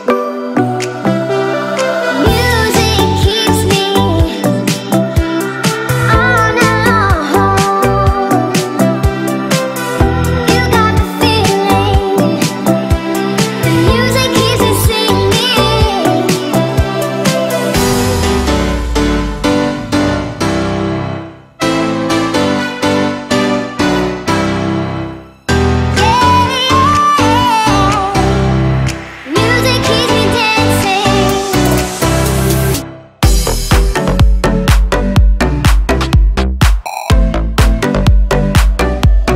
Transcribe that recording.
(no speech)